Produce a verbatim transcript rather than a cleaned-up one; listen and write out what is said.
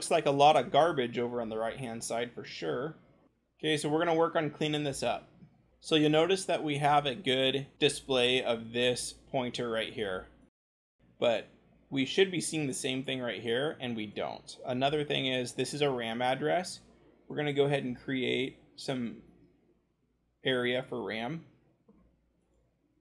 Looks like a lot of garbage over on the right hand side for sure. Okay, so we're going to work on cleaning this up. So you'll notice that we have a good display of this pointer right here, but we should be seeing the same thing right here, and we don't. Another thing is, this is a RAM address. We're going to go ahead and create some area for RAM.